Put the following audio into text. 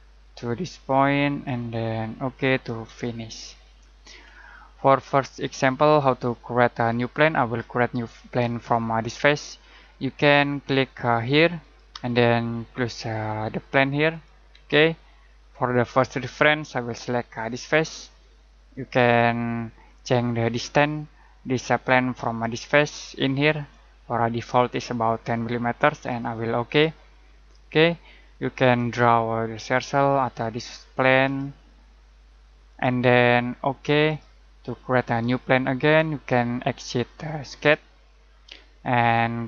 to this point and then OK to finish. For first example, how to create a new plane, I will create new plane from this face. You can click here and then close the plane here. Okay, for the first reference, I will select this face. You can change the distance this plane from this face in here. For default is about 10 mm, and I will OK. Okay, you can draw the circle at this plane and then OK. To create a new plane again, you can exit sketch and